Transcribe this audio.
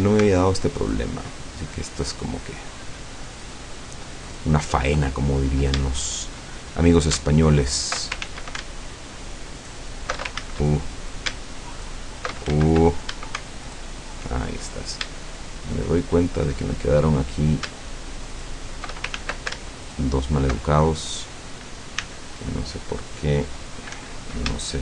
No me había dado este problema, así que esto es como que una faena, como dirían los amigos españoles. Ahí estás. Me doy cuenta de que me quedaron aquí dos maleducados. No sé por qué. No sé